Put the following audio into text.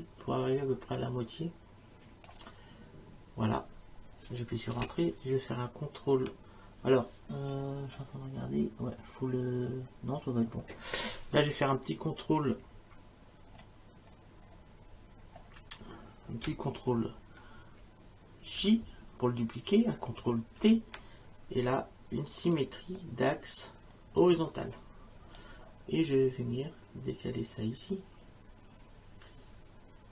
pour arriver à peu près à la moitié. Voilà, j'appuie sur entrée, je vais faire un contrôle. Alors, je suis en train de regarder, ouais, faut le... Non, ça va être bon. Là, je vais faire un petit contrôle. Un petit contrôle J pour le dupliquer, un contrôle T, et là, une symétrie d'axe horizontal. Et je vais venir décaler ça ici.